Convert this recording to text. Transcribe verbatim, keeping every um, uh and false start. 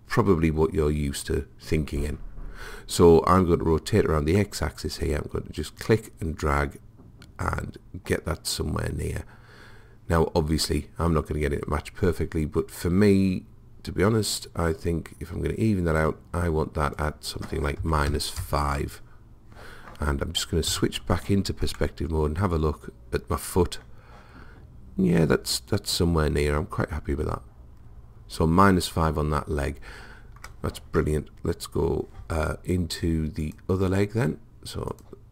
probably what you're used to thinking in. So I'm going to rotate around the x-axis here. I'm going to just click and drag and get that somewhere near. Now obviously I'm not going to get it to match perfectly, but for me, to be honest, I think if I'm going to even that out, I want that at something like minus five. And I'm just going to switch back into perspective mode and have a look at my foot. Yeah, that's that's somewhere near. I'm quite happy with that. So minus five on that leg. That's brilliant. Let's go uh, into the other leg then. So